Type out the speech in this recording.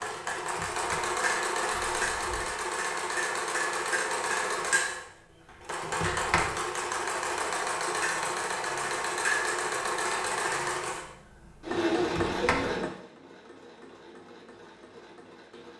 (no speech)